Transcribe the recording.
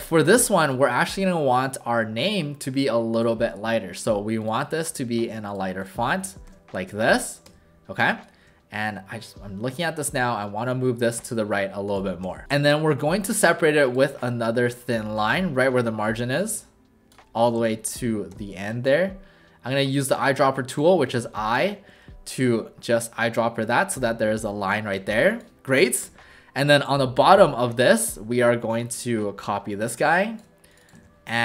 For this one, we're actually going to want our name to be a little bit lighter. So we want this to be in a lighter font like this, okay? And I'm looking at this now. I want to move this to the right a little bit more. And then we're going to separate it with another thin line right where the margin is, all the way to the end there. I'm going to use the eyedropper tool, which is I, to just eyedropper that so that there is a line right there. Great. And then on the bottom of this, we are going to copy this guy